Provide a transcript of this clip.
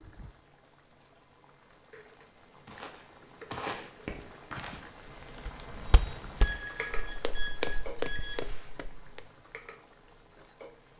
(no speech)